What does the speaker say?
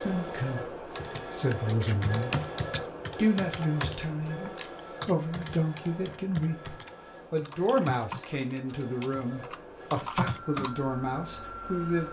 Okay, said Rosamond, do not lose time over a donkey that can weep. A Dormouse came into the room, a fat little Dormouse who lived